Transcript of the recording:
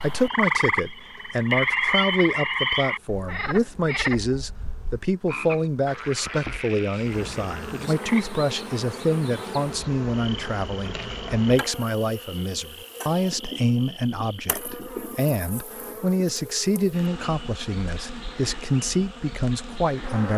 I took my ticket and marched proudly up the platform with my cheeses, the people falling back respectfully on either side. My toothbrush is a thing that haunts me when I'm traveling and makes my life a misery. Highest aim and object. And when he has succeeded in accomplishing this, his conceit becomes quite embarrassing.